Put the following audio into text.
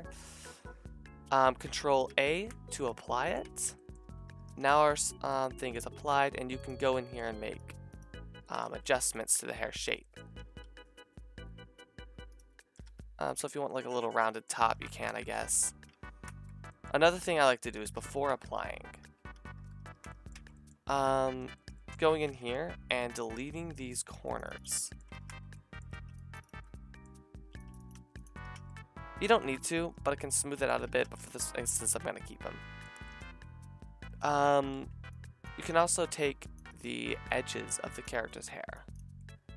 Control A to apply it. Now our thing is applied, and you can go in here and make adjustments to the hair shape. So if you want like a little rounded top, you can, I guess. Another thing I like to do is before applying, going in here and deleting these corners. You don't need to, but I can smooth it out a bit, but for this instance I'm going to keep them. You can also take the edges of the character's hair